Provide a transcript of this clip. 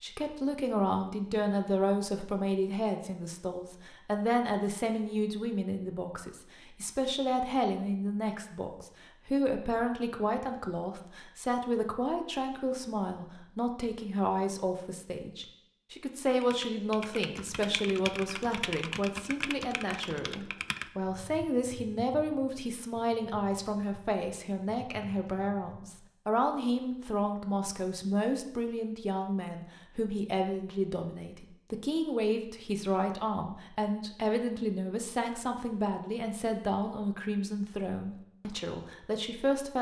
She kept looking around, in turn at the rows of pomaded heads in the stalls, and then at the semi-nude women in the boxes, especially at Helen in the next box, who, apparently quite unclothed, sat with a quiet, tranquil smile, not taking her eyes off the stage. She could say what she did not think, especially what was flattering, quite simply and naturally. While saying this, he never removed his smiling eyes from her face, her neck and her bare arms. Around him thronged Moscow's most brilliant young men, whom he evidently dominated. The king waved his right arm, and, evidently nervous, sang something badly and sat down on a crimson throne. Natural that she first felt